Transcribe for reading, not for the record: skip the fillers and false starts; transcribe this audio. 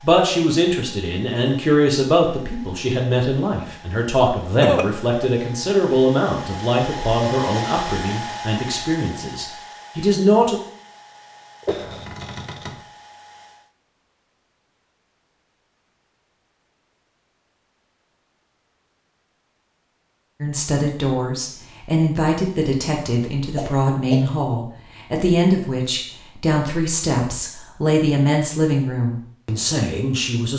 But she was interested in and curious about the people she had met in life, and her talk of them reflected a considerable amount of light upon her own upbringing and experiences. It is not... studded doors, and invited the detective into the broad main hall, at the end of which, down 3 steps, lay the immense living room. In saying she was a